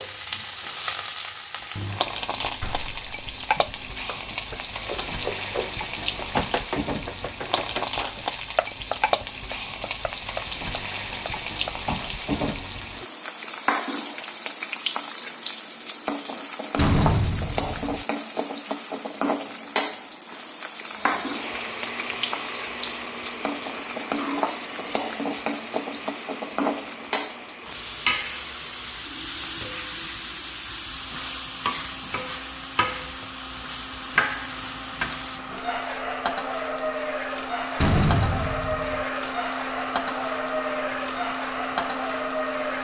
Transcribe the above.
(no speech)